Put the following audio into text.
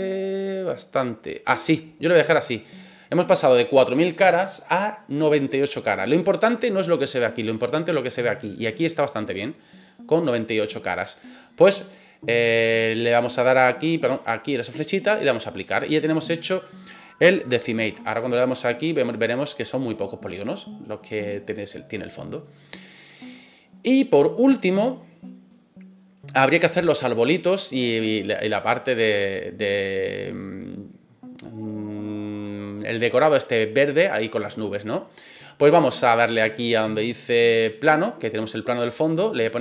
bastante. Así, yo lo voy a dejar así. Hemos pasado de 4.000 caras a 98 caras. Lo importante no es lo que se ve aquí, lo importante es lo que se ve aquí. Y aquí está bastante bien, con 98 caras. Pues le vamos a dar aquí, perdón, aquí esa flechita y le vamos a aplicar. Y ya tenemos hecho el Decimate. Ahora cuando le damos aquí veremos que son muy pocos polígonos los que tiene el fondo. Y por último, habría que hacer los arbolitos y la parte el decorado este verde ahí con las nubes, ¿no? Pues vamos a darle aquí a donde dice plano, que tenemos el plano del fondo, le ponemos